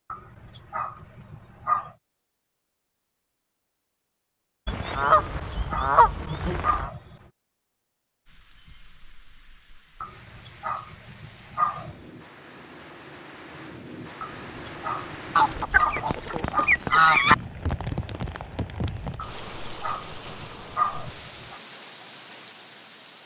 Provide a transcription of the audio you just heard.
(no speech)